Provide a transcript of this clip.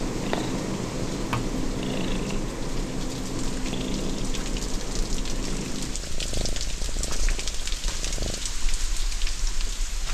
(no speech)